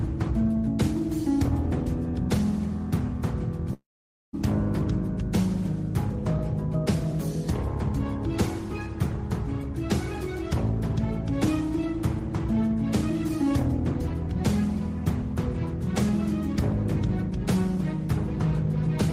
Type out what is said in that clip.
(no speech)